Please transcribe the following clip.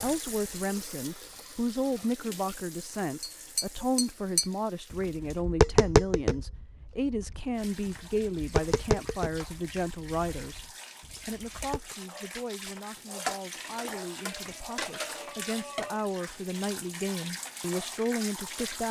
Ellsworth Remsen, whose old Knickerbocker descent atoned for his modest rating at only 10 millions, ate his canned beef gaily by the campfires of the Gentle Riders. And at McCloskey's the boys were knocking the balls idly into the pocket against the hour for the nightly game, and were strolling into Fifth